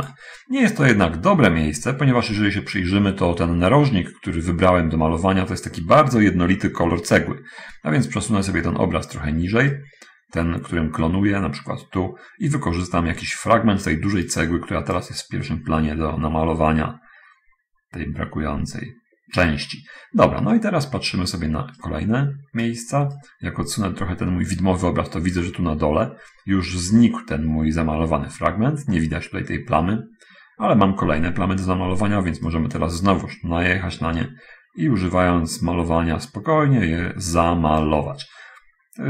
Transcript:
Nie jest to jednak dobre miejsce, ponieważ jeżeli się przyjrzymy, to ten narożnik, który wybrałem do malowania, to jest taki bardzo jednolity kolor cegły. A więc przesunę sobie ten obraz trochę niżej, ten, którym klonuję, na przykład tu, i wykorzystam jakiś fragment tej dużej cegły, która teraz jest w pierwszym planie do namalowania tej brakującej części. Dobra, no i teraz patrzymy sobie na kolejne miejsca. Jak odsunę trochę ten mój widmowy obraz, to widzę, że tu na dole już znikł ten mój zamalowany fragment. Nie widać tutaj tej plamy, ale mam kolejne plamy do zamalowania, więc możemy teraz znowu najechać na nie i używając malowania spokojnie je zamalować.